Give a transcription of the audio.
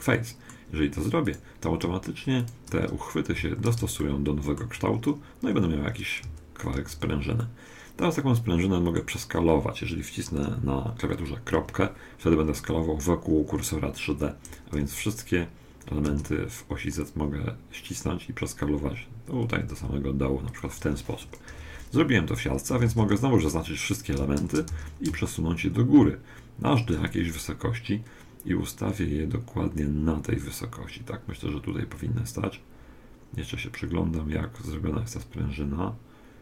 Face. Jeżeli to zrobię, to automatycznie te uchwyty się dostosują do nowego kształtu, no i będę miał jakiś kawałek sprężyny. Teraz taką sprężynę mogę przeskalować. Jeżeli wcisnę na klawiaturze kropkę, wtedy będę skalował wokół kursora 3D, a więc wszystkie elementy w osi Z mogę ścisnąć i przeskalować tutaj do samego dołu, na przykład w ten sposób. Zrobiłem to w siatce, a więc mogę znowu zaznaczyć wszystkie elementy i przesunąć je do góry, aż do jakiejś wysokości i ustawię je dokładnie na tej wysokości. Tak, myślę, że tutaj powinny stać. Jeszcze się przyglądam, jak zrobiona jest ta sprężyna.